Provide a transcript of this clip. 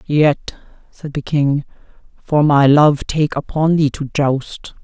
"Yet," said the king, "for my love take upon thee to joust."